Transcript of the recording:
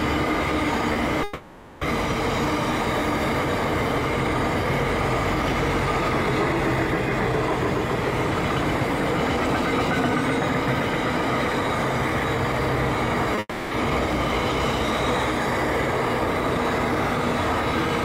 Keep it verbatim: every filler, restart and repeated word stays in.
(no speech)